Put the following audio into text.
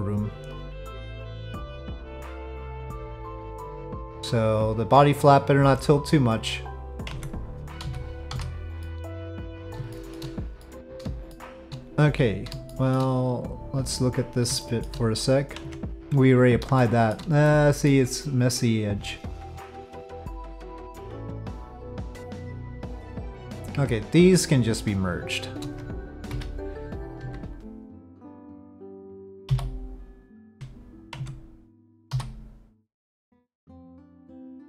room. So the body flap better not tilt too much. Okay, well, let's look at this bit for a sec. We already applied that. See, it's messy edge. Okay, these can just be merged.